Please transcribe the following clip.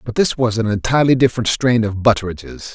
But this was an entirely different strain of Butteridge's.